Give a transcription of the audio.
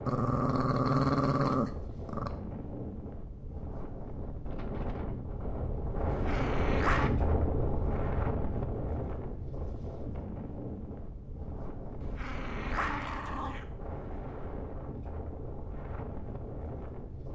(no speech)